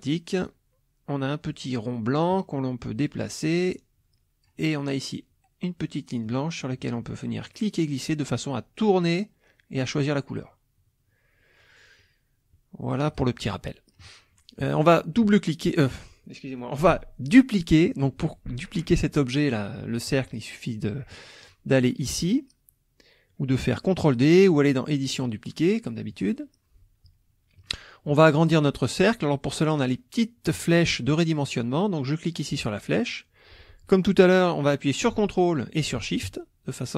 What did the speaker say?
tic. On a un petit rond blanc qu'on peut déplacer. Et on a ici une petite ligne blanche sur laquelle on peut venir cliquer et glisser de façon à tourner et à choisir la couleur. Voilà pour le petit rappel. On va on va dupliquer. Donc pour dupliquer cet objet là, le cercle, il suffit d'aller ici ou de faire CTRL-D ou aller dans édition dupliquer comme d'habitude. On va agrandir notre cercle. Alors pour cela on a les petites flèches de redimensionnement. Donc je clique ici sur la flèche. Comme tout à l'heure, on va appuyer sur CTRL et sur SHIFT de façon